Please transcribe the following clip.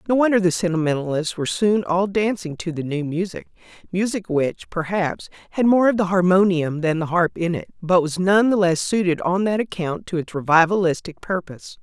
No wonder the sentimentalists were soon all dancing to the new music which, perhaps, had more of the harmonium than the harp in it, but was none the less suited on that account to its revivalistic purpose.